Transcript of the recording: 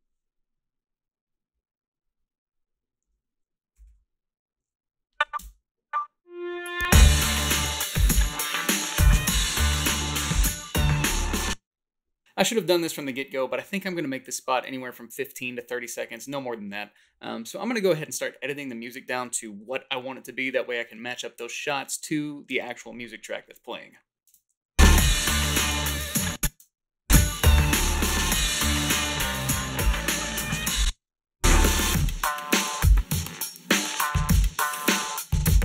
I should have done this from the get-go, but I think I'm going to make this spot anywhere from 15 to 30 seconds, no more than that. So I'm going to go ahead and start editing the music down to what I want it to be. That way I can match up those shots to the actual music track that's playing.